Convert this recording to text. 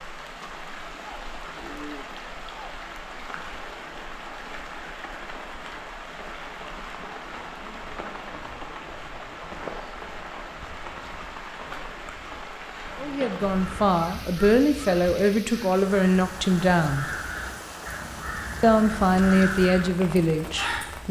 Before he had gone far, a burly fellow overtook Oliver and knocked him down. Down finally at the edge of a village.